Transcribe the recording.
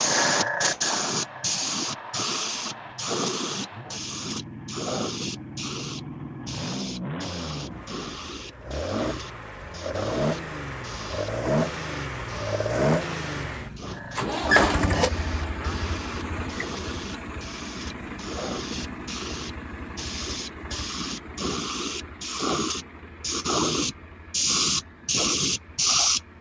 (no speech)